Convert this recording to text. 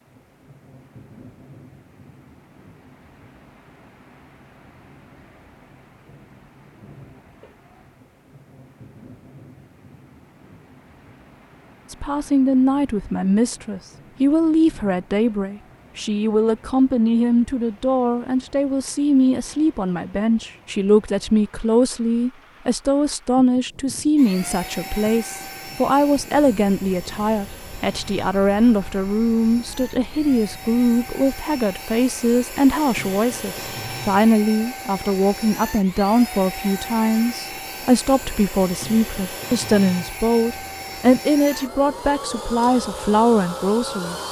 Passing the night with my mistress. He will leave her at daybreak. She will accompany him to the door, and they will see me asleep on my bench. She looked at me closely, as though astonished to see me in such a place, for I was elegantly attired. At the other end of the room stood a hideous group with haggard faces and harsh voices. Finally, after walking up and down for a few times, I stopped before the sleeper, who stood in his boat, and in it he brought back supplies of flour and groceries.